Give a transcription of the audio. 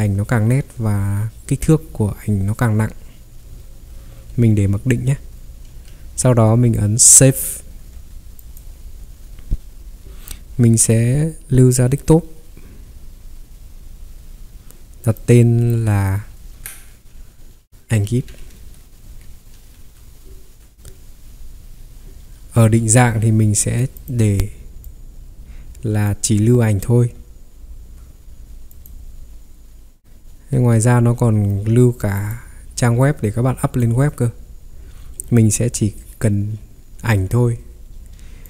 ảnh nó càng nét và kích thước của ảnh nó càng nặng. Mình để mặc định nhé. Sau đó mình ấn Save. Mình sẽ lưu ra desktop, đặt tên là ảnh GIF. Ở định dạng thì mình sẽ để là chỉ lưu ảnh thôi. Ngoài ra nó còn lưu cả trang web để các bạn up lên web cơ. Mình sẽ chỉ cần ảnh thôi.